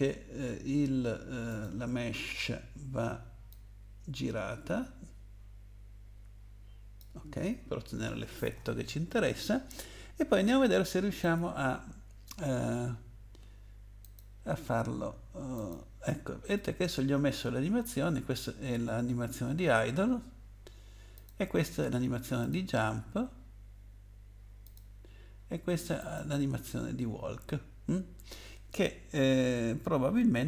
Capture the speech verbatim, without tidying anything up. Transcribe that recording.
che eh, il, eh, la mesh va girata, ok, per ottenere l'effetto che ci interessa, e poi andiamo a vedere se riusciamo a, eh, a farlo. Uh, ecco, vedete che adesso gli ho messo le animazioni. Questa è l'animazione di idle e questa è l'animazione di jump e questa è l'animazione di walk, hm? che eh, probabilmente